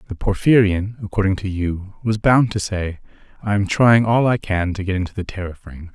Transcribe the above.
The Porphyrion, according to you, was bound to say, "I am trying all I can to get into the tariff ring,